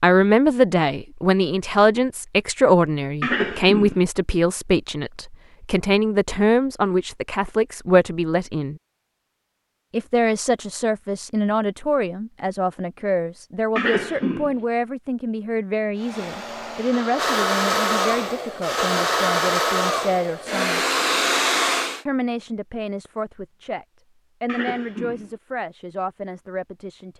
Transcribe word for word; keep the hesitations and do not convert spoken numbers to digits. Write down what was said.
I remember the day when the Intelligence Extraordinary came with Mister Peel's speech in it, containing the terms on which the Catholics were to be let in. If there is such a surface in an auditorium, as often occurs, there will be a certain point where everything can be heard very easily, but in the rest of the room it will be very difficult to understand what is being said or sung. Termination to pain is forthwith checked, and the man rejoices afresh as often as the repetition takes